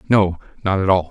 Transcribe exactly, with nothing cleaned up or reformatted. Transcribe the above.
No, not at all.